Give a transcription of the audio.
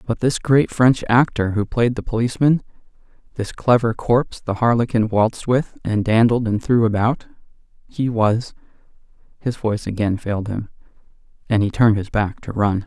But this great French actor who played the policeman, this clever corpse the harlequin waltzed with and dandled and threw about, he was... His voice again failed him, and he turned his back to run.